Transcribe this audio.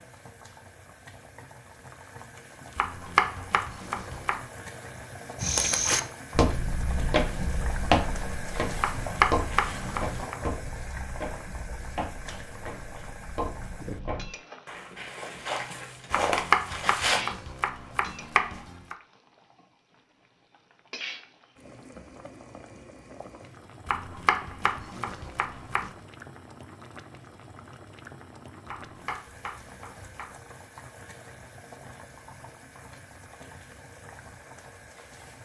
(no speech)